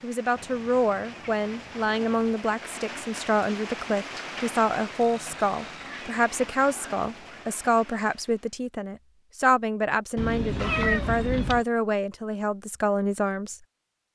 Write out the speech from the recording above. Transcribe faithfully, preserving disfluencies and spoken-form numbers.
He was about to roar when, lying among the black sticks and straw under the cliff, he saw a whole skull, perhaps a cow's skull, a skull perhaps with the teeth in it. Sobbing but absent-mindedly, he ran farther and farther away until he held the skull in his arms.